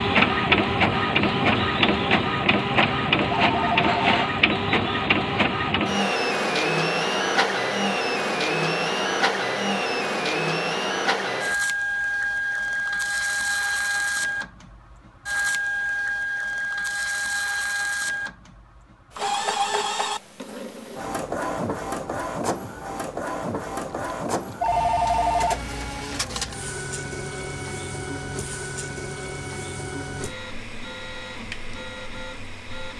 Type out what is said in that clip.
(no speech)